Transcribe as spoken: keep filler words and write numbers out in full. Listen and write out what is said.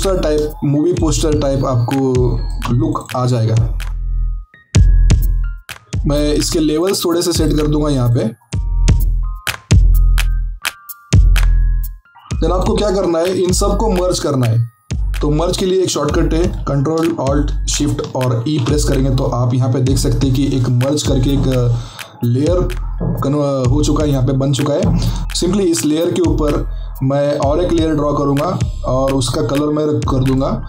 Type movie poster type आपको look आ जाएगा। मैं इसके लेवल्स थोड़े से सेट कर दूंगा यहाँ पे। देन आपको क्या करना है, इन सबको मर्ज करना है। तो मर्ज के लिए एक शॉर्टकट है, कंट्रोल ऑल्ट शिफ्ट और ई प्रेस करेंगे तो आप यहाँ पे देख सकते हैं कि एक मर्ज करके एक लेयर हो चुका है, यहाँ पे बन चुका है। सिंपली इस लेयर के ऊपर मैं और एक लेयर ड्रॉ करूँगा और उसका कलर मैं कर दूंगा